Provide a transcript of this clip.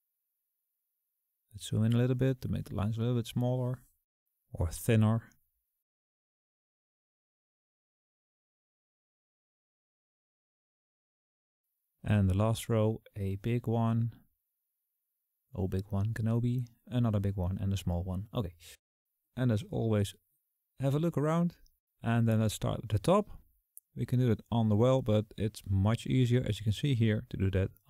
Let's zoom in a little bit to make the lines a little bit smaller or thinner. And the last row, a big one, oh big one, Kenobi, another big one and a small one. Okay, and as always, have a look around and then let's start at the top. We can do it on the well, but it's much easier, as you can see here, to do that